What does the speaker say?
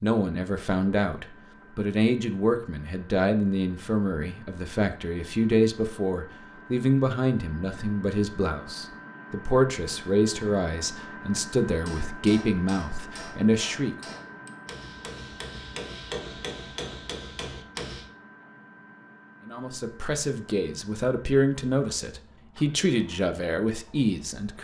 No one ever found out, but an aged workman had died in the infirmary of the factory a few days before, leaving behind him nothing but his blouse. The portress raised her eyes and stood there with gaping mouth and a shriek. An almost oppressive gaze without appearing to notice it. He treated Javert with ease and